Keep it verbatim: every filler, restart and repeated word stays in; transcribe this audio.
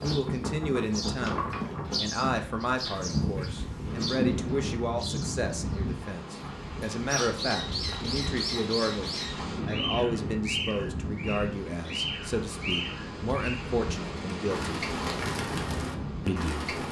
We will continue it in the town, and I, for my part, of course, am ready to wish you all success in your defense. As a matter of fact, Dmitri Fyodorovich, I have always been disposed to regard you as, so to speak, more unfortunate than guilty.